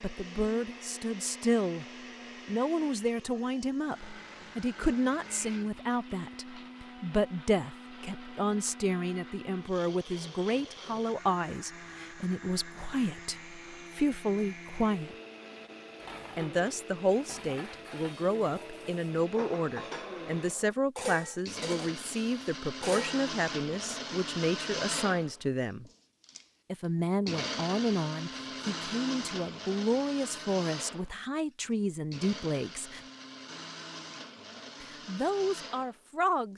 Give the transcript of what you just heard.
But the bird stood still. No one was there to wind him up, and he could not sing without that. But Death kept on staring at the emperor with his great hollow eyes, and it was quiet, fearfully quiet. And thus the whole state will grow up in a noble order, and the several classes will receive the proportion of happiness which nature assigns to them. If a man went on and on, he came into a glorious forest with high trees and deep lakes. "Those are frogs,"